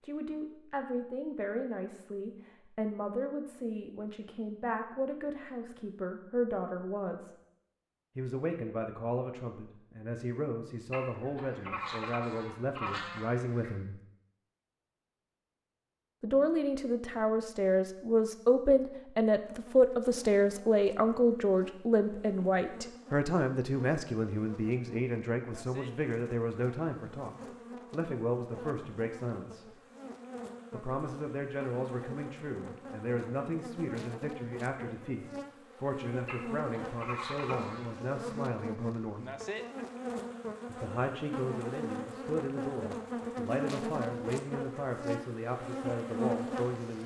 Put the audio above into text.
She would do everything very nicely, and Mother would see when she came back what a good housekeeper her daughter was. He was awakened by the call of a trumpet, and as he rose he saw the whole regiment, or rather what was left of it, rising with him. The door leading to the tower stairs was open, and at the foot of the stairs lay Uncle George, limp and white. For a time the two masculine human beings ate and drank with so much vigor that there was no time for talk. Leffingwell was the first to break silence. The promises of their generals were coming true, and there is nothing sweeter than victory after defeat. Fortune, after frowning upon her so long, was now smiling upon the North. That's it. The high cheekbones of an Indian stood in the door, the light of a fire blazing in the fireplace on the opposite side of the wall, going to the